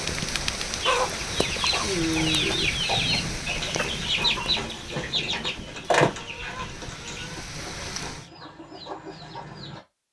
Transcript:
(no speech)